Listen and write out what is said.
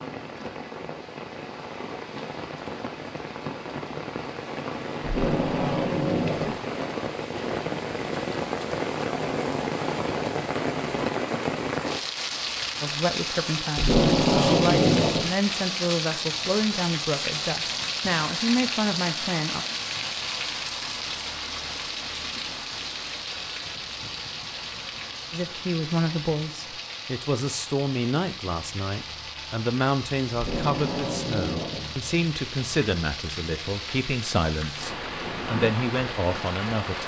Wet with turpentine, lighted, and then sent the little vessel floating down the brook at dusk. Now, if you make fun of my plan, as if he was one of the boys. It was a stormy night last night, and the mountains are covered with snow. He seemed to consider matters a little, keeping silence, and then he went off on another